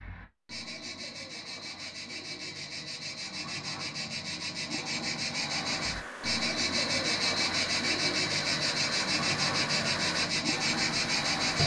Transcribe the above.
(no speech)